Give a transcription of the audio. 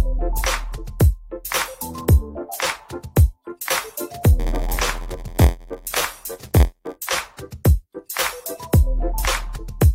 (no speech)